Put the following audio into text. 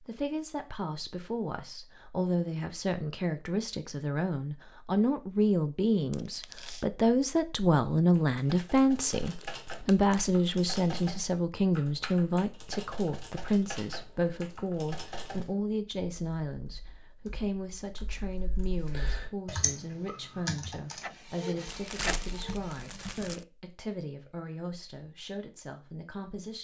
The figures that pass before us, although they have certain characteristics of their own, are not real beings, but those that dwell in a land of fancy. Ambassadors were sent into several kingdoms to invite to court the princes, both of Gaul and all the adjacent islands, who came with such a train of mules, horses, and rich furniture as it is difficult to describe, for the activity of Ariosto showed itself in the composition